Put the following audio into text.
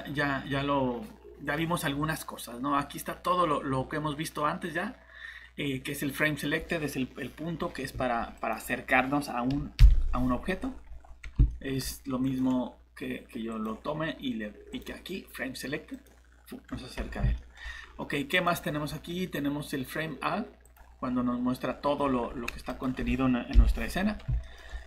ya vimos algunas cosas, ¿no? Aquí está todo lo que hemos visto antes ya, que es el frame selected, es el punto que es para acercarnos a un objeto. Es lo mismo que yo lo tome y le pique aquí, frame selected, nos acerca a él. Ok, ¿qué más tenemos aquí? Tenemos el frame add, cuando nos muestra todo lo que está contenido en nuestra escena.